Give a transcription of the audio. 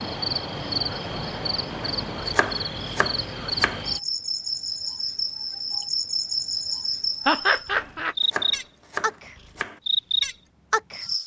(no speech)